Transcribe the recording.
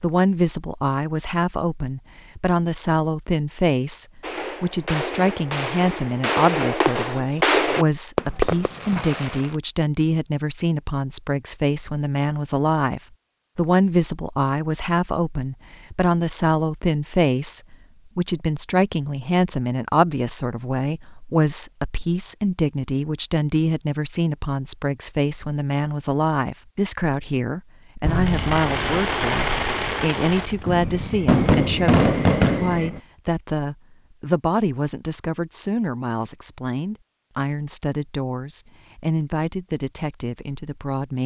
The one visible eye was half open, but on the sallow, thin face, which had been strikingly handsome in an obvious sort of way, was a peace and dignity which Dundee had never seen upon Sprague's face when the man was alive. The one visible eye was half open, but on the sallow, thin face, which had been strikingly handsome in an obvious sort of way, was a peace and dignity which Dundee had never seen upon Sprague's face when the man was alive. This crowd here, and I have Miles' word for it, ain't any too glad to see him, and shows it. Why, that the body wasn't discovered sooner, Miles explained. Iron-studded doors, and invited the detective into the broad main